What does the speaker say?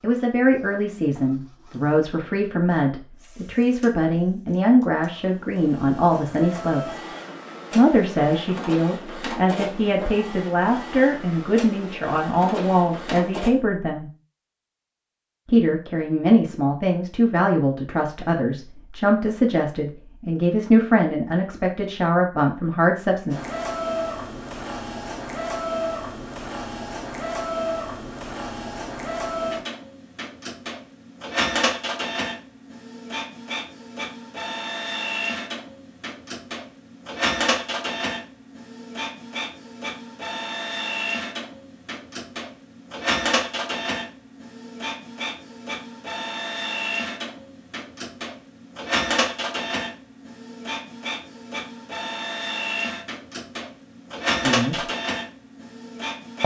It was a very early season. The roads were free from mud. The trees were budding, and the young grass showed green on all the sunny slopes. Mother says she feels as if he had tasted laughter and good nature on all the walls as he papered them. Peter, carrying many small things too valuable to trust to others, jumped as suggested, and gave his new friend an unexpected shower of bump from hard substances.